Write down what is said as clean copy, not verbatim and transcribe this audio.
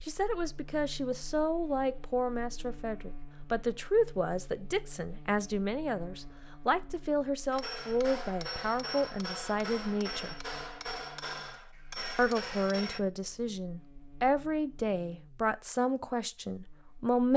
She said it was because she was so like poor Master Frederick, but the truth was that Dixon, as do many others, liked to feel herself ruled by a powerful and decided nature. Startled her into a decision. Every day brought some question, momentous